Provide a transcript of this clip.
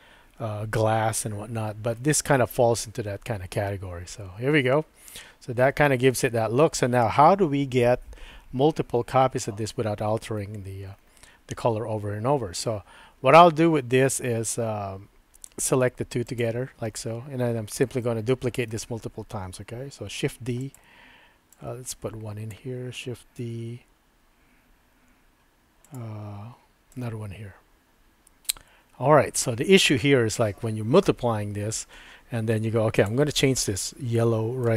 glass and whatnot, but this kind of falls into that kind of category. So here we go. So that kind of gives it that look. So now how do we get multiple copies of this without altering the color over and over? So what I'll do with this is select the two together like so, and then I'm simply going to duplicate this multiple times. Okay, so Shift D, let's put one in here, Shift D, another one here. Alright, so the issue here is like when you're multiplying this and then you go, okay, I'm going to change this yellow right